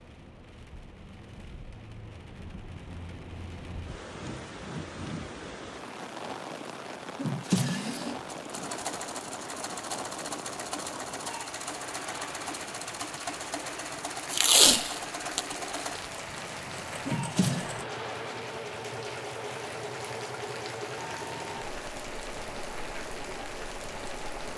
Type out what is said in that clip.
(no speech)